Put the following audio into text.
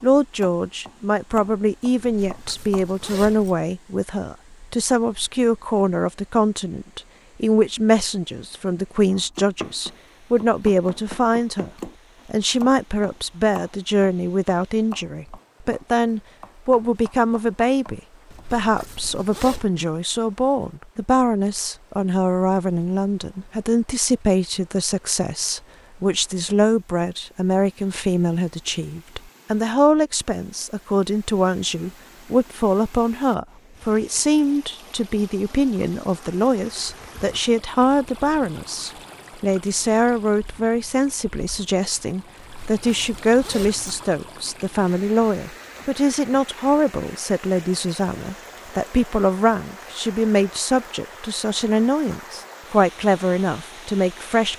Lord George might probably even yet be able to run away with her to some obscure corner of the continent in which messengers from the Queen's judges would not be able to find her, and she might perhaps bear the journey without injury. But then, what would become of a baby? Perhaps of a Popenjoy so born? The Baroness, on her arrival in London, had anticipated the success which this low-bred American female had achieved, and the whole expense, according to Anjou, would fall upon her, for it seemed to be the opinion of the lawyers that she had hired the Baroness. Lady Sarah wrote very sensibly suggesting that he should go to Mr. Stokes, the family lawyer. But is it not horrible, said Lady Susanna, that people of rank should be made subject to such an annoyance? Quite clever enough to make fresh